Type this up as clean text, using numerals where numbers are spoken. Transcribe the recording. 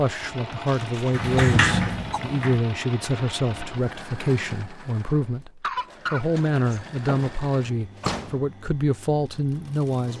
Hush, like the heart of a white rose, so eagerly she would set herself to rectification or improvement. Her whole manner a dumb apology for what could be a fault in no wise